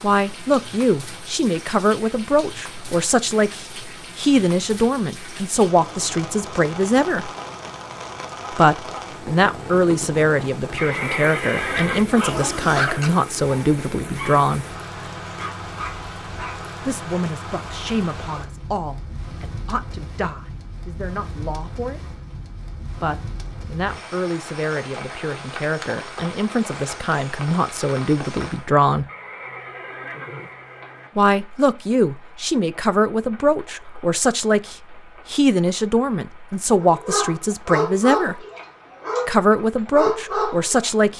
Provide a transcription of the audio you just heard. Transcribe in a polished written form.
Why, look you, she may cover it with a brooch, or such like heathenish adornment, and so walk the streets as brave as ever. But in that early severity of the Puritan character, an inference of this kind could not so indubitably be drawn. This woman has brought shame upon us all, and ought to die. Is there not law for it? But in that early severity of the Puritan character, an inference of this kind could not so indubitably be drawn. Why, look you, she may cover it with a brooch, or such like heathenish adornment, and so walk the streets as brave as ever. Cover it with a brooch, or such like